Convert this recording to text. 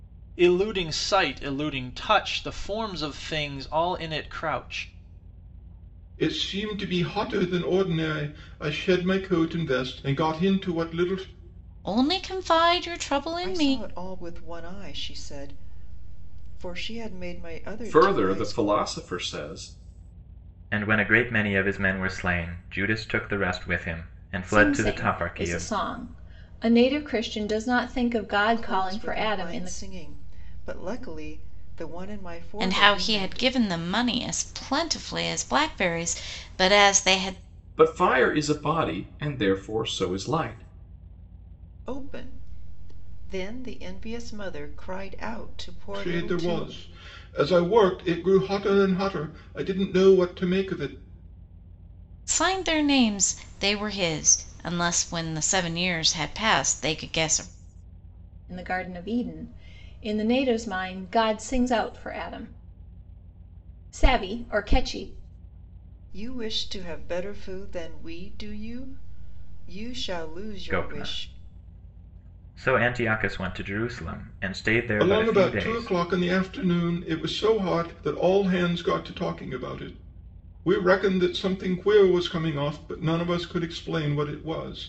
Eluding sight, eluding touch, the forms of things all in it crouch. It seemed to be hotter than ordinary. I shed my coat and vest, and got into what little... Only confide your trouble in me. I saw it all with one eye, she said, for she had made my other... Further, the philosopher says, And when a great many of his men were slain, Judas took the rest with him, and fled to the toparchy of... is a song. A native Christian does not think of God calling for Adam in the singing, but luckily the one in my forehead... And how he had given them money as plentifully as blackberries, but as they had... But fire is a body, and therefore so is light. Open. Then the envious mother cried out to poor little there was. As I worked, it grew hotter and hotter. I didn't know what to make of it. Signed their names, they were his, unless when the 7 years had passed they could guess. In the Garden of Eden, in the native's mind, God sings out for Adam. Savvy, or catchy. You wish to have better food than we, do you? You shall lose your wish. So Antiochus went to Jerusalem, and stayed there but a few days. Along about 2 o'clock in the afternoon, it was so hot that all hands got to talking about it. We reckoned that something queer was coming off, but none of us could explain what it was.